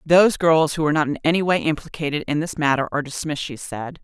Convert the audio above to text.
Those girls who were not in any way implicated in this matter are dismissed, she said.